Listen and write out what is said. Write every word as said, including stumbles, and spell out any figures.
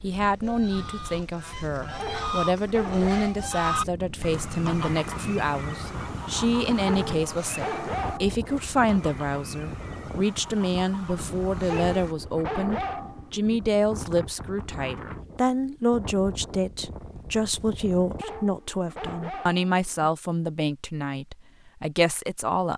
He had no need to think of her, whatever the ruin and disaster that faced him in the next few hours. She, in any case, was safe. If he could find the Rouser, reach the man before the letter was opened, Jimmy Dale's lips grew tighter. Then Lord George did just what he ought not to have done. Money myself from the bank tonight. I guess it's all up.